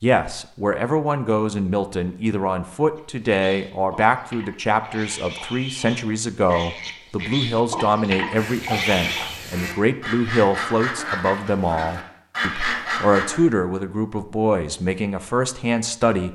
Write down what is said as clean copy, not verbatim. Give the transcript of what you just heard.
Yes, wherever one goes in Milton, either on foot today or back through the chapters of 3 centuries ago, the Blue Hills dominate every event, and the great Blue Hill floats above them all. Or a tutor with a group of boys making a first-hand study